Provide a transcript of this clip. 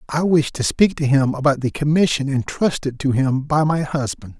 I wish to speak to him about the commission entrusted to him by my husband.